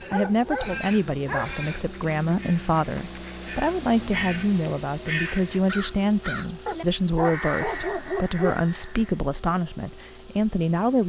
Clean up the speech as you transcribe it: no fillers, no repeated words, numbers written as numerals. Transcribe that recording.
I have never told anybody about them except Grandma and Father, but I would like to have you know about them because you understand things." The positions were reversed, but to her unspeakable astonishment, Anthony not only